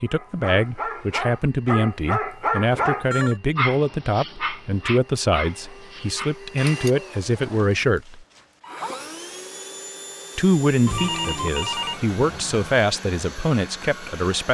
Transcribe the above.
He took the bag, which happened to be empty, and after cutting a big hole at the top and 2 at the sides, he slipped into it as if it were a shirt. 2 wooden feet of his, he worked so fast that his opponents kept at a respectful